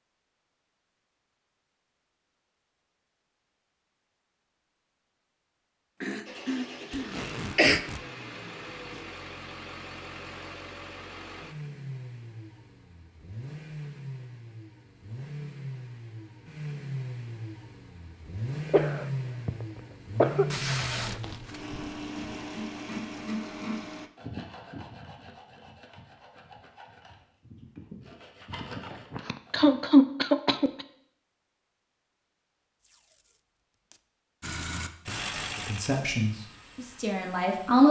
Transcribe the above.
Conceptions. Mysterious life.